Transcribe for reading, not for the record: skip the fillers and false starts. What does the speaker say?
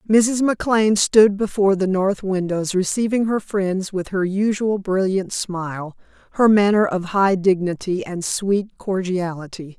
Mrs. McLean stood before the north windows, receiving her friends with her usual brilliant smile, her manner of high dignity and sweet cordiality.